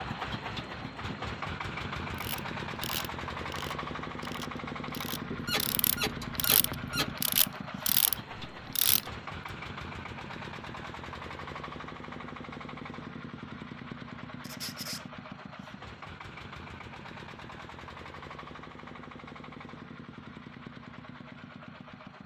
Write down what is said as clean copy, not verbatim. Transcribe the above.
(no speech)